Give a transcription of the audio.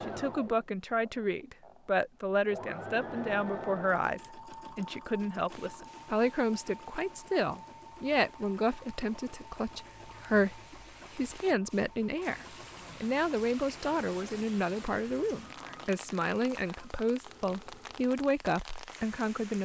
She took a book and tried to read, but the letters danced up and down before her eyes, and she couldn't help listening. Polychrome stood quite still, yet when Gluff attempted to clutch her his hands met in air. And now the Rainbow's Daughter was in another part of the room, as smiling and composed he would wake up and conquer the